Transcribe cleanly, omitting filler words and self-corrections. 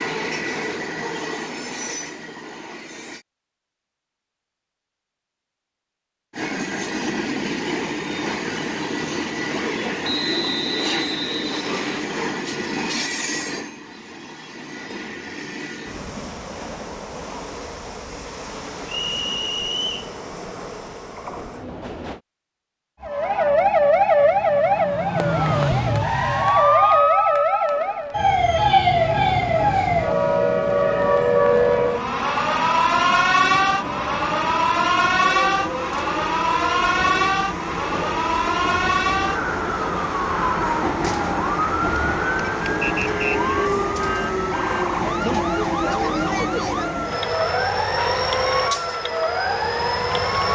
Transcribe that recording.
(no speech)